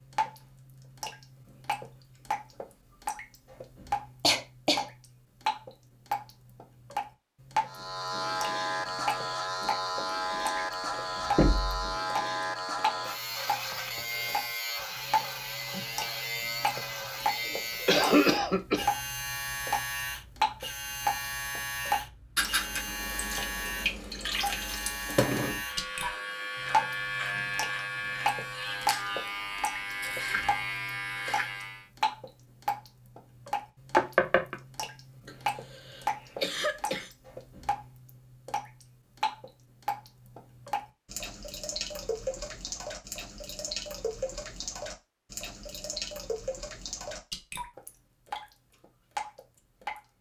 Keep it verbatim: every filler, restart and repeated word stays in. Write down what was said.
(no speech)